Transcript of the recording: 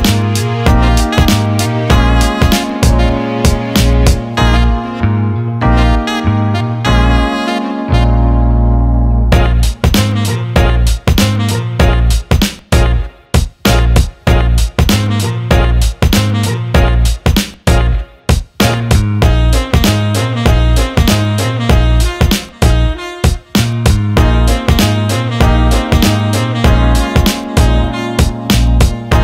(no speech)